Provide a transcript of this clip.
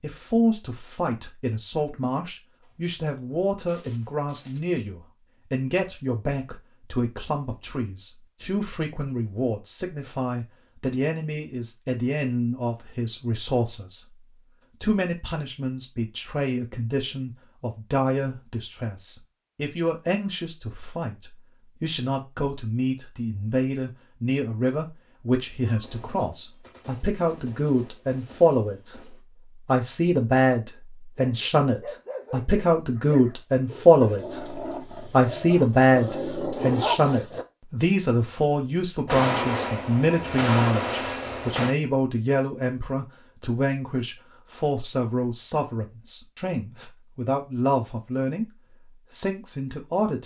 If forced to fight in a salt marsh, you should have water and grass near you, and get your back to a clump of trees. Too frequent rewards signify that the enemy is at the end of his resources. Too many punishments betray a condition of dire distress. If you are anxious to fight, you should not go to meet the invader near a river which he has to cross. I pick out the good and follow it. I see the bad and shun it. I pick out the good and follow it. I see the bad and shun it. These are the 4 useful branches of military knowledge which enabled the Yellow Emperor to vanquish 4 several sovereigns. Strength without love of learning sinks into oddity.